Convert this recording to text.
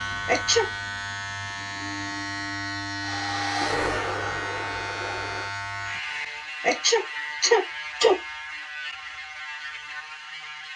Action. Action.